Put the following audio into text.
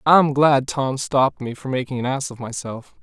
I'm glad Tom stopped me from making an ass of myself.